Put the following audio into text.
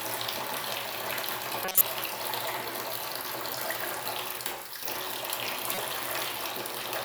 (no speech)